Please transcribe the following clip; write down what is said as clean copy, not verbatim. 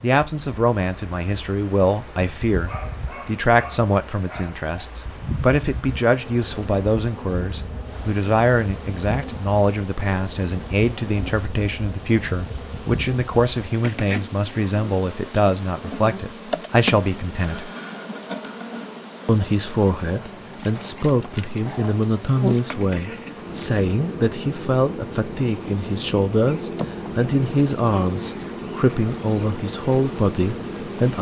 The absence of romance in my history will, I fear, detract somewhat from its interests, but if it be judged useful by those inquirers who desire an exact knowledge of the past as an aid to the interpretation of the future, which in the course of human things must resemble if it does not reflect it, I shall be content. On his forehead, and spoke to him in a monotonous way, saying that he felt a fatigue in his shoulders and in his arms, creeping over his whole body, and